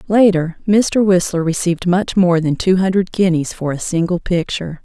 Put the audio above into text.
Later, Mr. Whistler received much more than 200 guineas for a single picture.